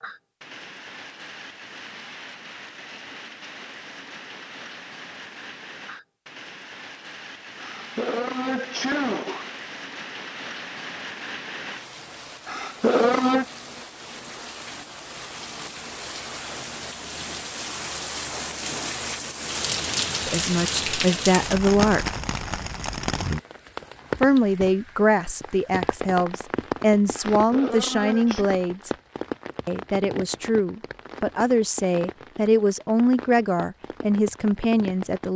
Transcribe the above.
as much as that of the lark. Firmly they grasped the axe helves and swung the shining blades. That it was true, but others say that it was only Gregor and his companions at the